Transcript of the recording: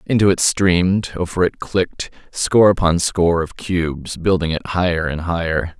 Into it streamed, over it clicked, score upon score of cubes, building it higher and higher.